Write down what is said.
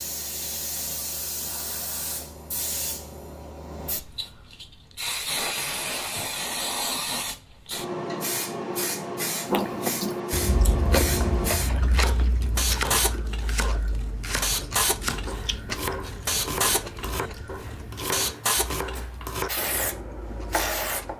(no speech)